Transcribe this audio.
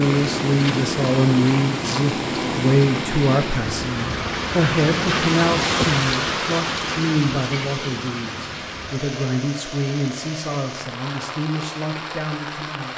Seriously, this all needs way to our passing. Ahead, the canal swings, washed clean by the water weeds. With a grinding swing and seesaw of sound, the steamer slops down the canal.